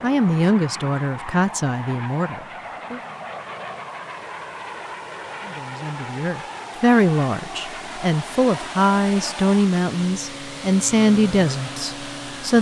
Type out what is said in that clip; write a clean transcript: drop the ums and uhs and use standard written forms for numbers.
I am the youngest daughter of Kotzai the Immortal. Under the earth, very large, and full of high, stony mountains and sandy deserts.